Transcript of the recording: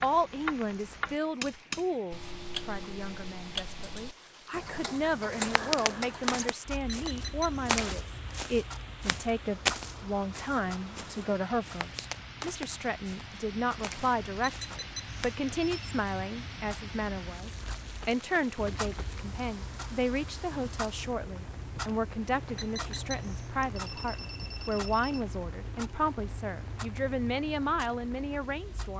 "All England is filled with fools," cried the younger man desperately. "I could never in the world make them understand me or my motives." "It would take a long time to go to her first." Mr. Stretton did not reply directly, but continued smiling, as his manner was, and turned toward David's companion. They reached the hotel shortly, and were conducted to Mr. Stretton's private apartment, where wine was ordered and promptly served. "You've driven many a mile in many a rainstorm.